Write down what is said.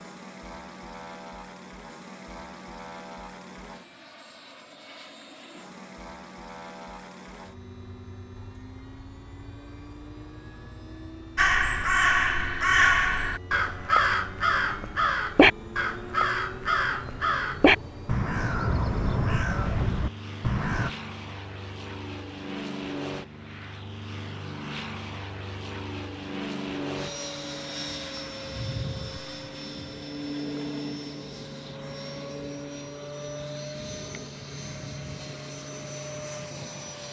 (no speech)